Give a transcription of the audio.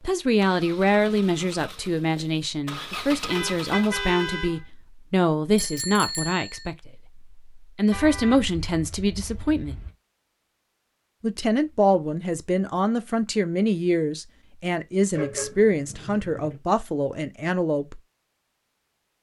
Because reality rarely measures up to imagination, the first answer is almost bound to be, no, this is not what I expected. And the first emotion tends to be disappointment. Lieutenant Baldwin has been on the frontier many years and is an experienced hunter of buffalo and antelope.